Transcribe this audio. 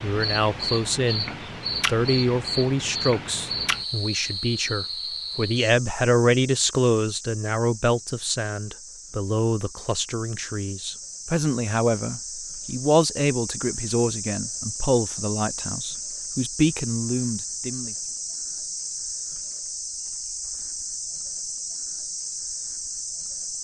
We're now close in, 30 or 40 strokes, and we should beach her, for the ebb had already disclosed a narrow belt of sand below the clustering trees. Presently, however, he was able to grip his oars again and pull for the lighthouse, whose beacon loomed dimly.